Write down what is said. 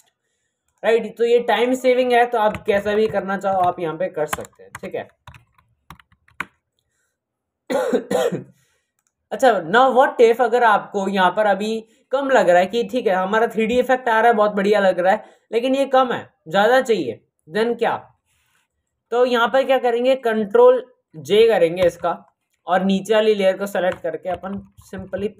Right. तो ये time saving है, तो आप कैसा भी करना चाहो आप यहाँ पे कर सकते हैं, ठीक है। अच्छा, नाउ व्हाट इफ अगर आपको यहाँ पर अभी कम लग रहा है कि ठीक है हमारा 3D इफेक्ट आ रहा है, बहुत बढ़िया लग रहा है, लेकिन ये कम है, ज़्यादा चाहिए, देन क्या? तो यहाँ पर क्या करेंगे, Ctrl J करेंगे इसका और नीचे वाली लेयर को सेलेक्ट करके अपन सिंपली